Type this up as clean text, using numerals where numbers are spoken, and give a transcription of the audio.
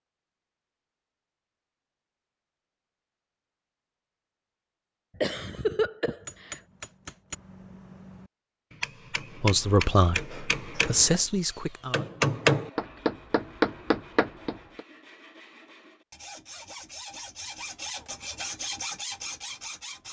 was the reply. But Sesame's quick eye...